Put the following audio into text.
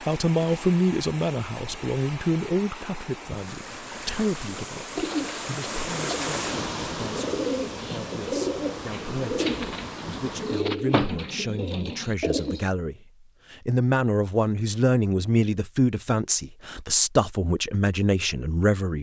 About a mile from me is a manor house belonging to an old Catholic family, terribly devout. He was pious now this, now poetic, with which young Grimpen had shown him the treasures of the gallery, in the manner of one whose learning was merely the food of fancy, the stuff on which imagination and reverie